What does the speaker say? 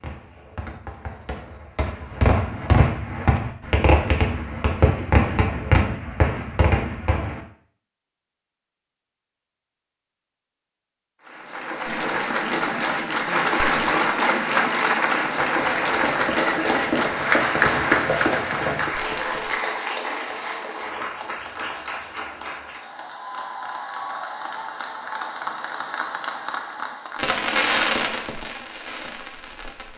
(no speech)